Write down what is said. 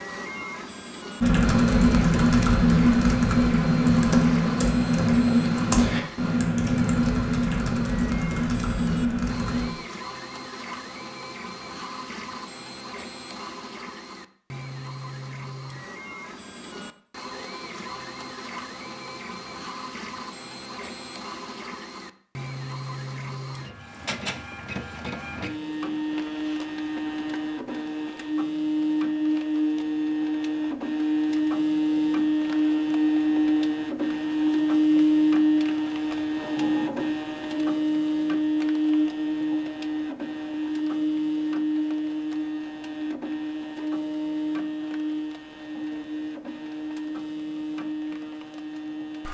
(no speech)